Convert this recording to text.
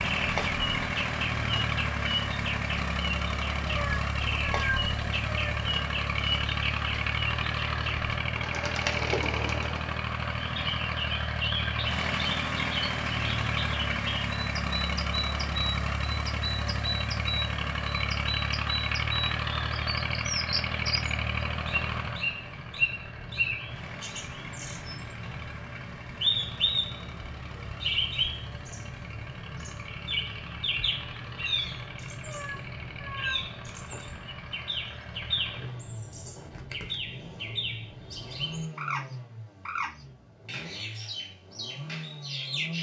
(no speech)